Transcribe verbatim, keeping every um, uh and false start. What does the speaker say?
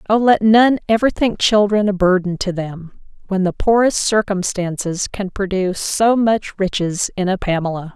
Oh, let none ever think children a burden to them, when the poorest circumstances can produce so much riches in a Pamela.